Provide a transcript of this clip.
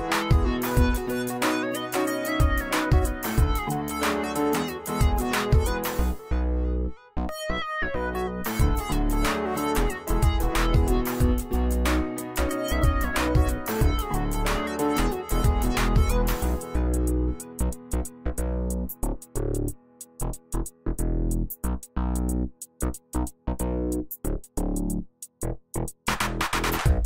(no speech)